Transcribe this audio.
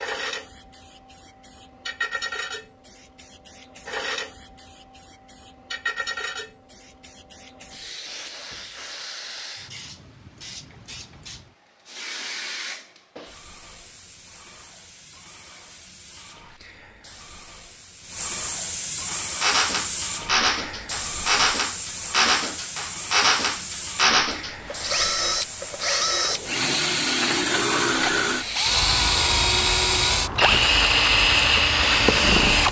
(no speech)